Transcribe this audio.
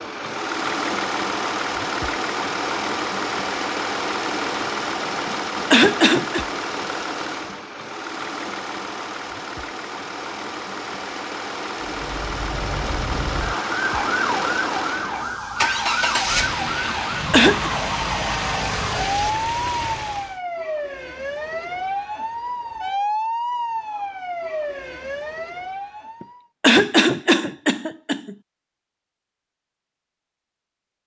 (no speech)